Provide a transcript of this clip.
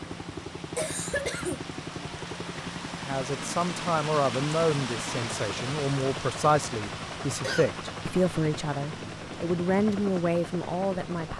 has at some time or other known this sensation, or more precisely, this effect. Feel for each other. It would rend me away from all that my